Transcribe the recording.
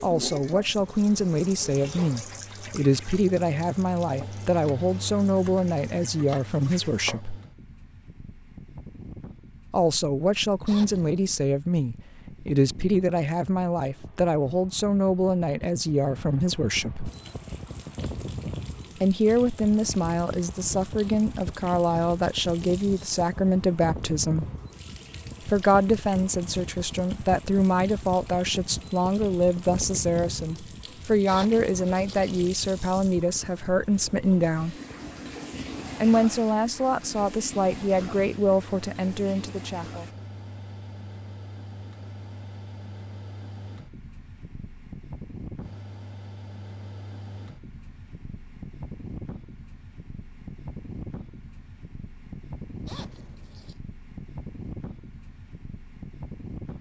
Also, what shall queens and ladies say of me? It is pity that I have my life, that I will hold so noble a knight as ye are from his worship. Also, what shall queens and ladies say of me? It is pity that I have my life, that I will hold so noble a knight as ye are from his worship. And here within this mile is the suffragan of Carlisle that shall give you the sacrament of baptism. For God defend, said Sir Tristram, that through my default thou shouldst longer live thus a Saracen. For yonder is a knight that ye, Sir Palomides, have hurt and smitten down. And when Sir Launcelot saw this light, he had great will for to enter into the chapel.